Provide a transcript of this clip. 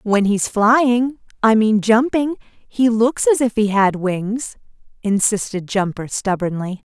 When he's flying, jumping, he looks as if he had wings," insisted Jumper stubbornly.